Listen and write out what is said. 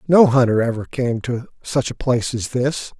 No hunter ever came to such a place as this.